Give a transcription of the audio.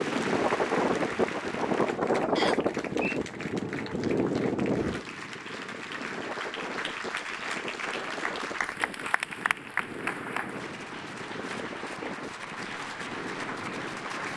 (no speech)